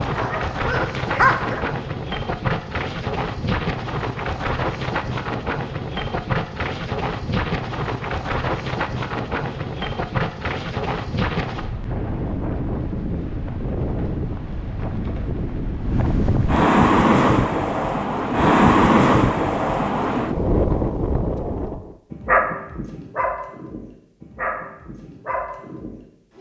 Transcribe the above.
(no speech)